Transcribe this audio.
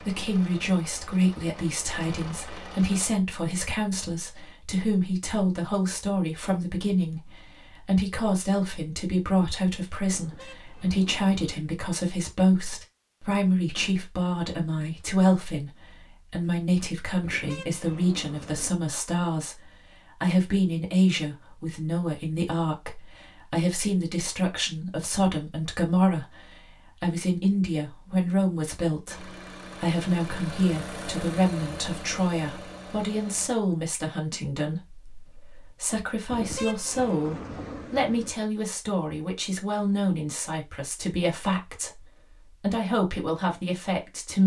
The king rejoiced greatly at these tidings, and he sent for his counsellors, to whom he told the whole story from the beginning. And he caused Elphin to be brought out of prison, and he chided him because of his boast. Primary chief bard am I to Elphin, and my native country is the region of the summer stars. I have been in Asia with Noah in the ark. I have seen the destruction of Sodom and Gomorrah. I was in India when Rome was built. I have now come here to the remnant of Troia. Body and soul, Mr. Huntingdon. Sacrifice your soul? Let me tell you a story which is well known in Cyprus to be a fact, and I hope it will have the effect to